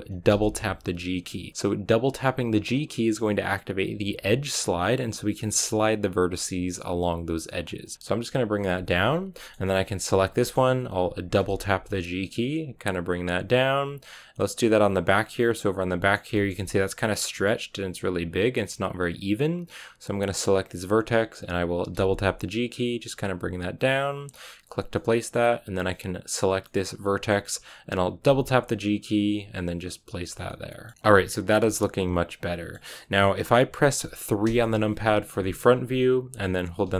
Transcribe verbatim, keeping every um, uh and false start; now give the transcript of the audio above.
double tap the G key. So double tapping the G key is going to activate the edge slide, and so we can slide the vertices along those edges. So I'm just going to bring that down, and then I can select this one. I'll double tap the G key, kind of bring that down. Let's do that on the back here. So over on the back here, you can see that's kind of stretched and it's really big and it's not very even. So I'm going to select this vertex and I will double tap the G key, just kind of bring that down, click to place that, and then I can select this vertex and I'll double tap the G key and then just place that there. All right, so that is looking much better. Now, if I press three on the numpad for the front view and then hold down